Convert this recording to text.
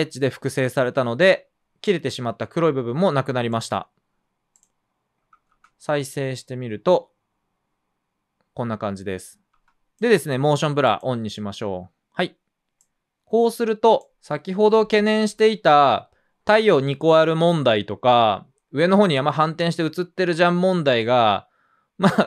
エッジで複製されたので、切れてしまった黒い部分もなくなりました。再生してみると、こんな感じです。でですね、モーションブラオンにしましょう。はい。こうすると、先ほど懸念していた太陽2個ある問題とか、上の方に山反転して映ってるじゃん問題が、